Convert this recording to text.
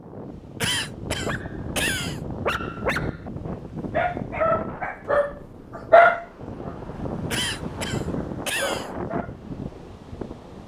(no speech)